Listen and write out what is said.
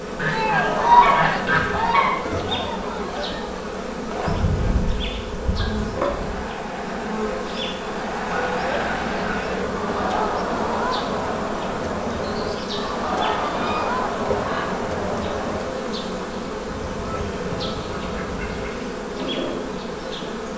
(no speech)